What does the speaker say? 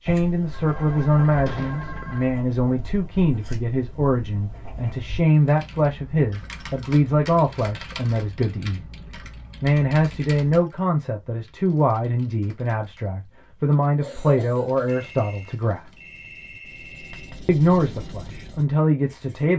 Chained in the circle of his own imaginings, man is only too keen to forget his origin and to shame that flesh of his that bleeds like all flesh and that is good to eat. Man has today no concept that is too wide and deep and abstract for the mind of Plato or Aristotle to grasp. He ignores the flesh until he gets to table